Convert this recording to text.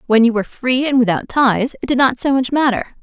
When you were free and without ties, it did not so much matter.